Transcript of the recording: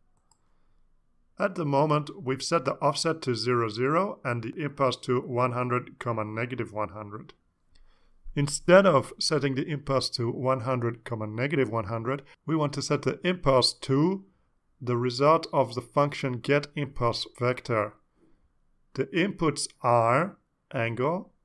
At the moment, we've set the offset to 0, 0 and the impulse to 100, negative 100. Instead of setting the impulse to 100, negative 100, we want to set the impulse to the result of the function getImpulse vector. The inputs are angle,